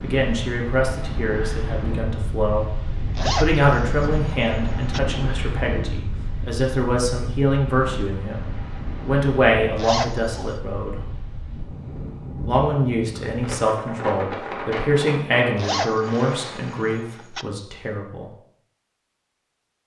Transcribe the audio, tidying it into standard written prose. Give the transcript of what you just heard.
Again, she repressed the tears that had begun to flow, and putting out her trembling hand and touching Mr. Peggotty, as if there was some healing virtue in him, went away along the desolate road. Long unused to any self-control, the piercing agony of her remorse and grief was terrible.